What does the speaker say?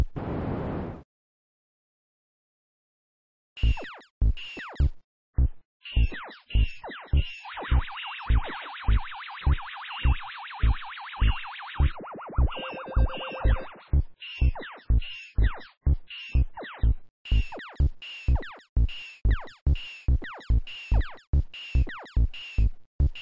(no speech)